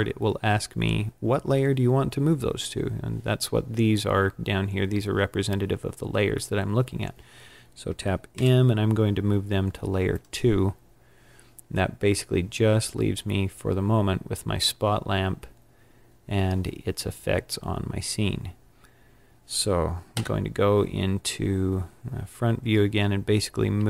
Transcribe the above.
it will ask me, what layer do you want to move those to? And that's what these are down here. These are representative of the layers that I'm looking at. So tap M, and I'm going to move them to layer 2. And that basically just leaves me for the moment with my spot lamp and its effects on my scene. So I'm going to go into front view again and basically move